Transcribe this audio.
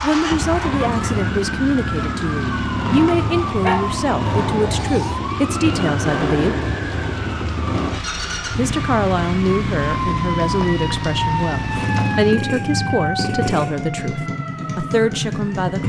When the result of the accident was communicated to you, you made inquiry yourself into its truth, its details, I believe. Mr. Carlyle knew her and her resolute expression well, and he took his course to tell her the truth. A third chagrin by the